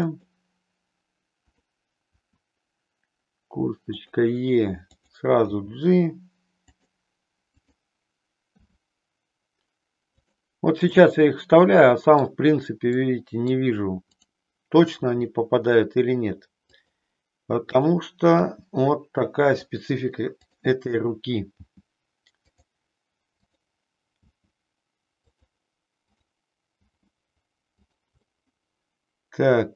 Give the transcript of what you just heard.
Косточка Е. Сразу G. Вот сейчас я их вставляю, а сам в принципе, видите, не вижу, точно они попадают или нет. Потому что вот такая специфика этой руки. Так.